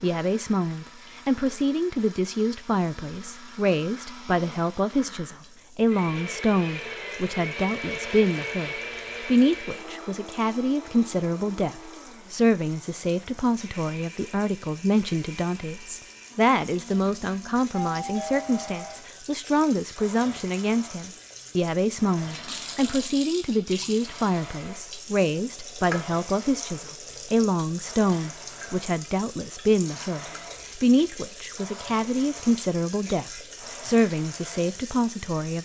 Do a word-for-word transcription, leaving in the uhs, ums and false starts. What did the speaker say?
The abbé smiled, and proceeding to the disused fireplace, raised, by the help of his chisel, a long stone, which had doubtless been the hearth, beneath which was a cavity of considerable depth, serving as a safe depository of the articles mentioned to Dantès. "That is the most uncompromising circumstance, the strongest presumption against him." The abbé smiled, and proceeding to the disused fireplace, raised, by the help of his chisel, a long stone, which had doubtless been the hearth, beneath which was a cavity of considerable depth, serving as a safe depository of